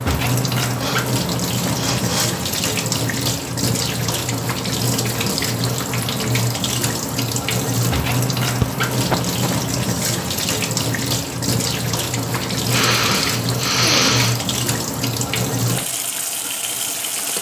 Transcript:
(no speech)